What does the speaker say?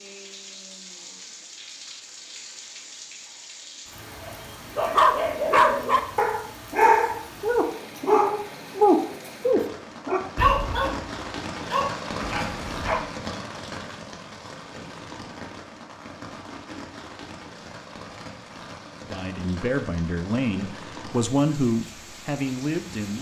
In Bearbinder Lane was one who, having lived in